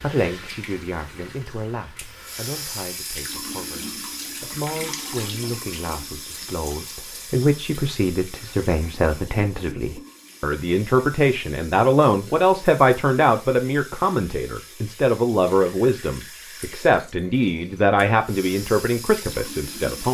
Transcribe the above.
At length she drew the article into her lap and untied the paper cover. A small swing looking-glass was disclosed, in which she proceeded to survey herself attentively. The interpretation, and that alone, what else have I turned out but a mere commentator, instead of a lover of wisdom? Except, indeed, that I happen to be interpreting Chrysippus instead of Homer.